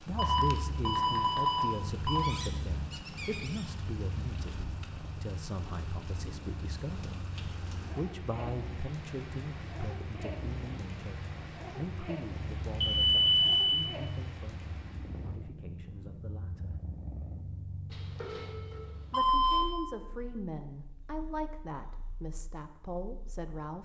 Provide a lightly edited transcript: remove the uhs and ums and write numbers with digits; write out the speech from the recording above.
Thus, this is the ideal appearance of gas. It must be admitted, till some hypothesis be discovered, which by penetrating into human nature may prove the former the fastest in different from modifications of the latter. The companions of free men. I like that, Miss Stackpole, said Ralph.